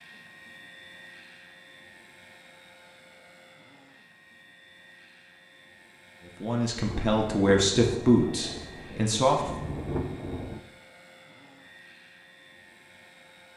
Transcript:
If one is compelled to wear stiff boots and soft